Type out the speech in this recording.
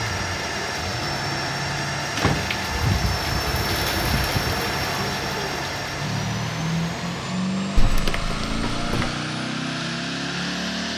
(no speech)